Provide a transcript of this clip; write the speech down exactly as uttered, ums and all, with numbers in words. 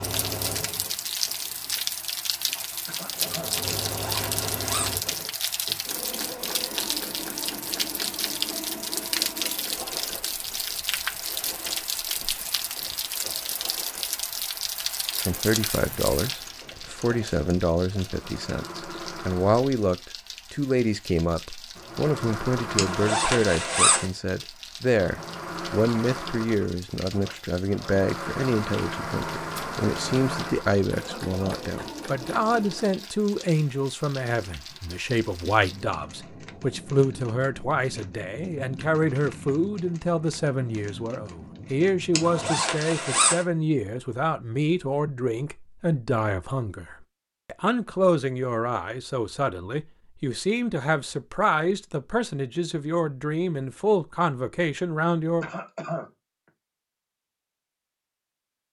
From thirty-five dollars to forty-seven dollars and fifty cents. And while we looked, two ladies came up, one of whom pointed to a Bird of Paradise book and said, "There, one myth per year is not an extravagant bag for any intelligent hunter, and it seems that the ibex will not doubt." But God sent two angels from heaven, in the shape of white doves, which flew to her twice a day, and carried her food until the seven years were over. Here she was to stay for seven years without meat or drink, and die of hunger. Unclosing your eyes so suddenly, you seem to have surprised the personages of your dream in full convocation round your...